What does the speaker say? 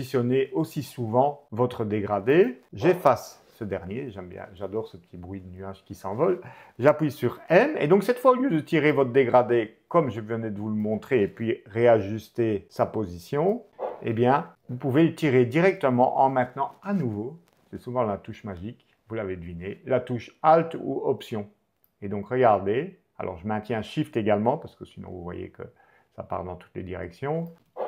positionnez aussi souvent votre dégradé. J'efface ce dernier, j'aime bien, j'adore ce petit bruit de nuage qui s'envole. J'appuie sur N et donc cette fois, au lieu de tirer votre dégradé comme je venais de vous le montrer et puis réajuster sa position, eh bien, vous pouvez le tirer directement en maintenant à nouveau, c'est souvent la touche magique, vous l'avez deviné, la touche Alt ou Option. Et donc, regardez, alors je maintiens Shift également parce que sinon vous voyez que ça part dans toutes les directions.